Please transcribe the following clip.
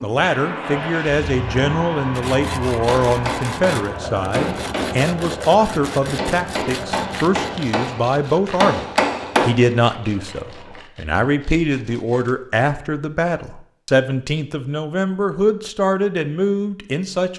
The latter figured as a general in the late war on the Confederate side and was author of the tactics first used by both armies. He did not do so, and I repeated the order after the battle. 17th of November, Hood started and moved in such